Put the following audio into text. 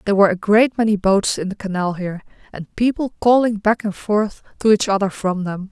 There were a great many boats in the canal here, and people calling back and forth to each other from them.